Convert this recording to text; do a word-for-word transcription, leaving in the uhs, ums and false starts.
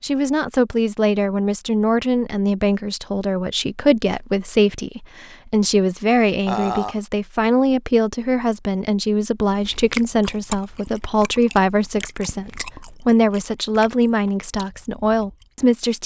She was not so pleased later when Mister Norton and the bankers told her what she could get with safety, and she was very angry uh. because they finally appealed to her husband and she was obliged to consent herself with a paltry five or six percent when there were such lovely mining stocks and oil. Mister